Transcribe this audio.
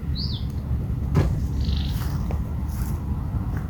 (no speech)